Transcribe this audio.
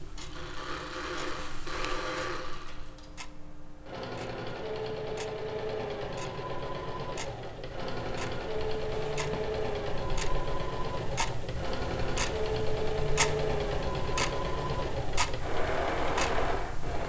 (no speech)